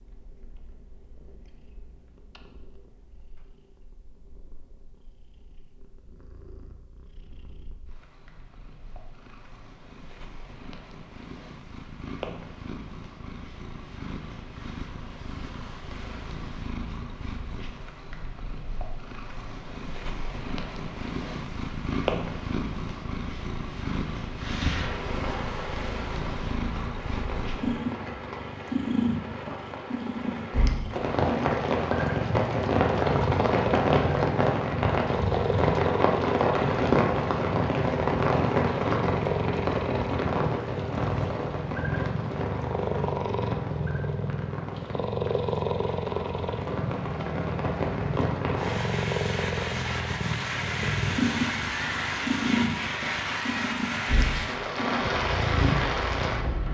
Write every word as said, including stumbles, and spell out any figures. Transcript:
(no speech)